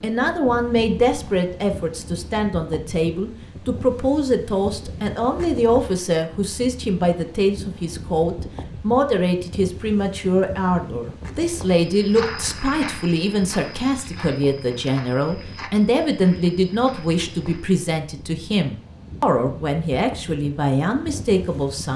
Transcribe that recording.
Another one made desperate efforts to stand on the table, to propose a toast, and only the officer, who seized him by the tails of his coat, moderated his premature ardor. This lady looked spitefully, even sarcastically, at the general, and evidently did not wish to be presented to him. Or when he actually, by unmistakable signs,